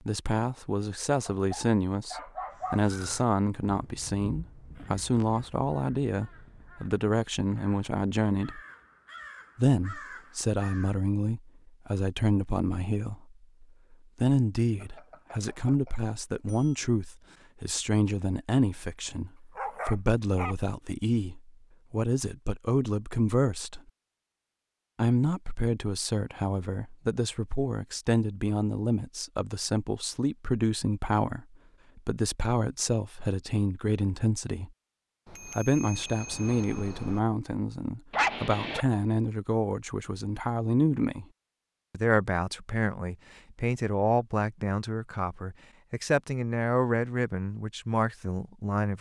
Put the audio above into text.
This path was excessively sinuous, and as the sun could not be seen, I soon lost all idea of the direction in which I had journeyed. "Then," said I mutteringly, as I turned upon my heel, "then indeed has it come to pass that one truth is stranger than any fiction, for Bedloe without the E, what is it but Oldlib conversed?" I am not prepared to assert, however, that this rapport extended beyond the limits of the simple sleep-producing power, but this power itself had attained great intensity. I bent my steps immediately to the mountains, and about 10 entered a gorge which was entirely new to me. Thereabouts, apparently, painted all black down to her copper, excepting a narrow red ribbon which marked the line of